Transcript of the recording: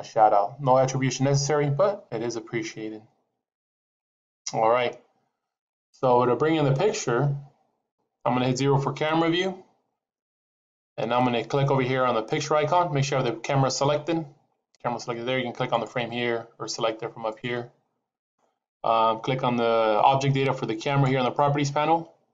a shout out. No attribution necessary, but it is appreciated. All right. So to bring in the picture, I'm going to hit 0 for camera view. And I'm going to click over here on the picture icon. Make sure you have the camera selected. Camera selected there. You can click on the frame here or select it from up here. Click on the object data for the camera here on the properties panel.